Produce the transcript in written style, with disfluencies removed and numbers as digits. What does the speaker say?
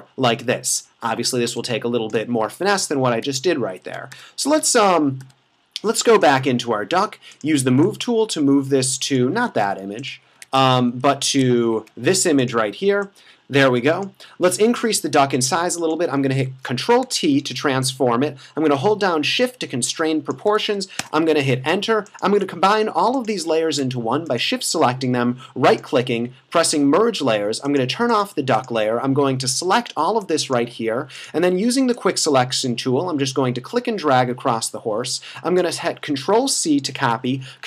like this. Obviously, this will take a little bit more finesse than what I just did right there. So let's go back into our duck, use the move tool to move this to, not that image, but to this image right here. There we go. Let's increase the duck in size a little bit. I'm going to hit Control-T to transform it. I'm going to hold down Shift to constrain proportions. I'm going to hit Enter. I'm going to combine all of these layers into one by Shift-selecting them, right-clicking, pressing Merge Layers. I'm going to turn off the duck layer. I'm going to select all of this right here, and then using the Quick Selection tool, I'm just going to click and drag across the horse. I'm going to hit Control-C to copy,